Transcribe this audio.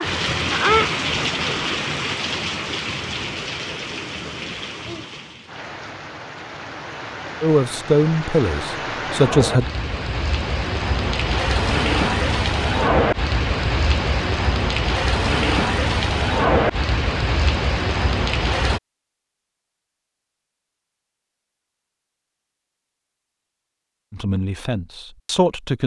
Of stone pillars, such as had gentlemanly fence, sought to